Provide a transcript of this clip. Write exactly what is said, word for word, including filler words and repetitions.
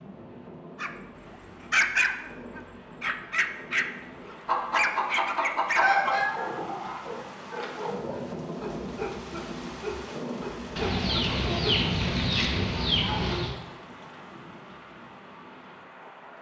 (no speech)